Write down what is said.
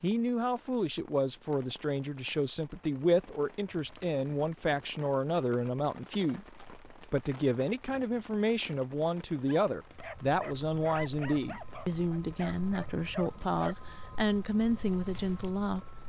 He knew how foolish it was for the stranger to show sympathy with or interest in one faction or another in a mountain feud. But to give any kind of information of one to the other, that was unwise indeed. Resumed again after a short pause, and commencing with a gentle laugh.